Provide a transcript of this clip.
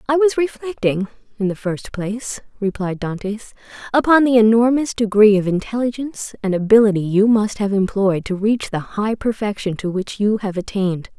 "I was reflecting, in the first place," replied Dantes, "upon the enormous degree of intelligence and ability you must have employed to reach the high perfection to which you have attained.